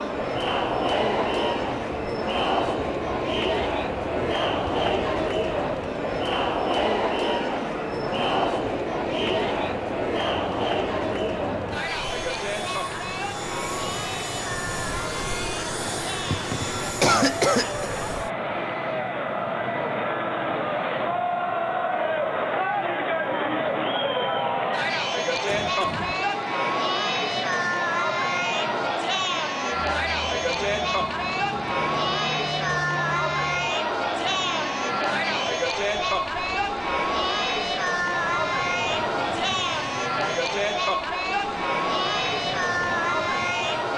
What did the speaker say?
(no speech)